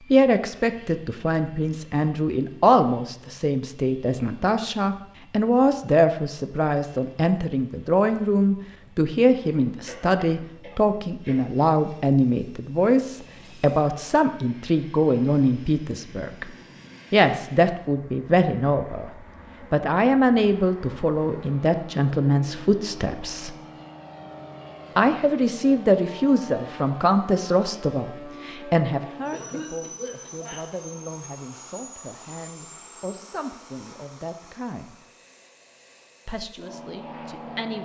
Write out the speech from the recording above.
He had expected to find Prince Andrew in almost the same state as Natásha, and was therefore surprised on entering the drawing room to hear him in the study talking in a loud, animated voice about some intrigue going on in Petersburg. "Yes, that would be very noble, but I am unable to follow in that gentleman's footsteps. I have received a refusal from Countess Rostova, and have heard reports of your brother-in-law having sought her hand, or something of that kind." Impetuously, to any